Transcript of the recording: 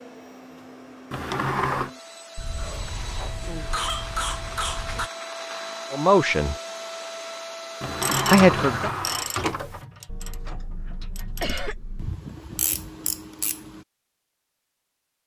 Motion. I had forgotten.